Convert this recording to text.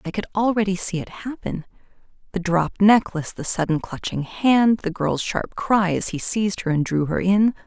I could already see it happen. The dropped necklace, the sudden clutching hand, the girl's sharp cry as he seized her and drew her in,